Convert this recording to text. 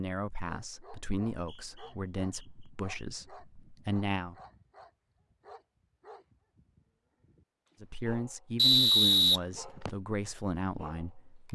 narrow pass between the oaks were dense bushes, and now his appearance, even in the gloom, was, though graceful in outline,